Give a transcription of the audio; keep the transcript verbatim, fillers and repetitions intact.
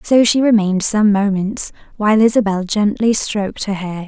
so she remained some moments, while Isabel gently stroked her hair.